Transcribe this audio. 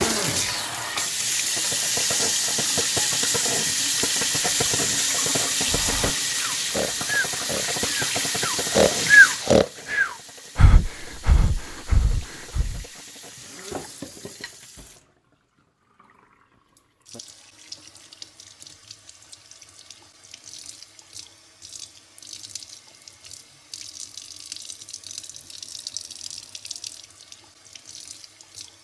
(no speech)